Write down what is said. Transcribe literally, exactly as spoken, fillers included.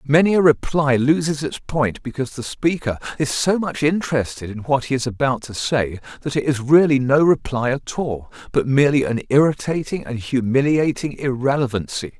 Many a reply loses its point because the speaker is so much interested in what he is about to say that it is really no reply at all, but merely an irritating and humiliating irrelevancy.